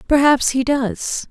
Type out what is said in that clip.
Perhaps he does.